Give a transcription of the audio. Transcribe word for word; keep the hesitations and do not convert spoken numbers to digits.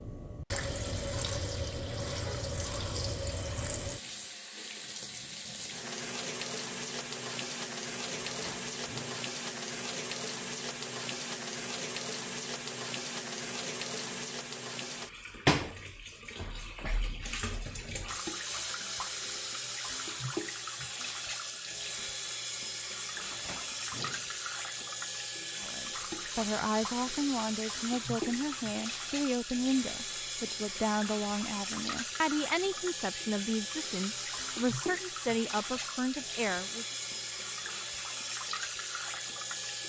But her eyes often wandered from the book in her hand to the open window, which looked down the long avenue. Had he any conception of the existence of a certain steady upper current of air which